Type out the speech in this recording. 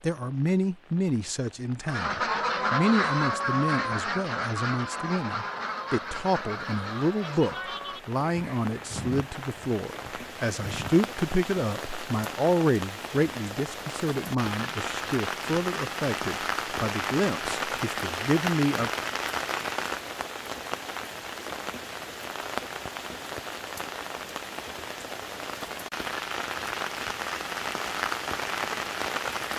There are many, many such in town, many amongst the men as well as amongst the women. It toppled, and a little book lying on it slid to the floor. As I stooped to pick it up, my already greatly disconcerted mind was still further affected by the glimpse which was given me of